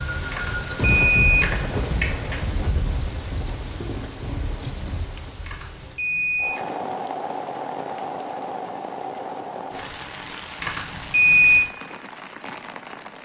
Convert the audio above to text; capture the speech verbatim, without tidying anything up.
(no speech)